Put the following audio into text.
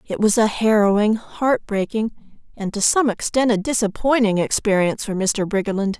It was a harrowing, heartbreaking, and to some extent a disappointing experience for Mr. Briggerland.